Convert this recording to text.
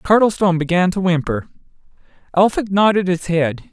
Cardlestone began to whimper. Elphick nodded his head.